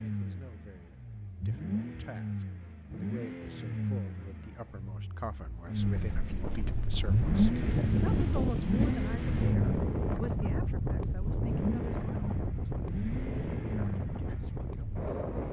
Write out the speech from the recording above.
It was no very difficult task, for the grave was so full that the uppermost coffin was within a few feet of the surface. That was almost more than I could bear. It was the after effects I was thinking of as well.